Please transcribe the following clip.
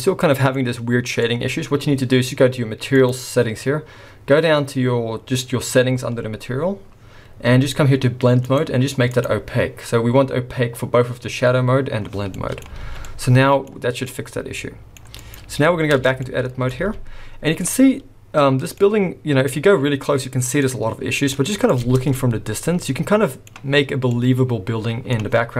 Still kind of having this weird shading issues, what you need to do is you go to your materials settings here, go down to your settings under the material, and just come here to blend mode and just make that opaque. So we want opaque for both of the shadow mode and the blend mode. So now that should fix that issue. So now we're going to go back into edit mode here, and you can see this building, you know, if you go really close, you can see there's a lot of issues, but just kind of looking from the distance, you can kind of make a believable building in the background.